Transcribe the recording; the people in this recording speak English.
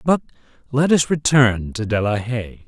But let us return to De la Haye.